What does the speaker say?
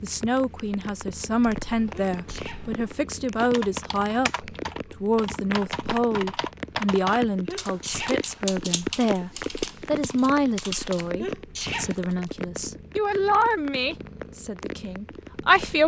The Snow Queen has her summer tent there, but her fixed abode is high up, towards the North Pole, in the island called Spitzbergen." "There, that is my little story," said the Ranunculus. "You alarm me," said the King. "I feel